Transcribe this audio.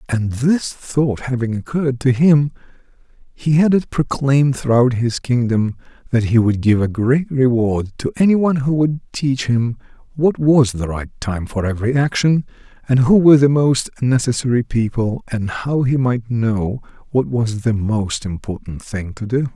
And this thought having occurred to him, he had it proclaimed throughout his kingdom that he would give a great reward to anyone who would teach him what was the right time for every action, and who were the most necessary people, and how he might know what was the most important thing to do.